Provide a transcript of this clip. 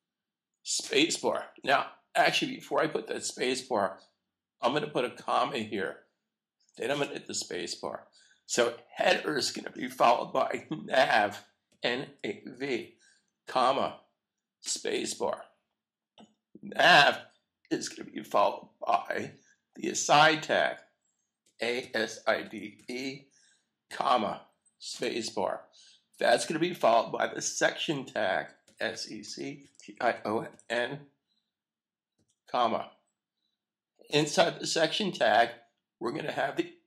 spacebar. Now, actually, before I put that spacebar, I'm going to put a comma here. Then I'm going to hit the spacebar. So header is going to be followed by nav, N-A-V, comma, spacebar. Nav is going to be followed by the aside tag, A-S-I-D-E, comma, spacebar. That's going to be followed by the section tag, S-E-C-T-I-O-N, comma. Inside the section tag, we're going to have the